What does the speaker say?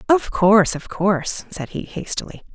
Of course, said he hastily.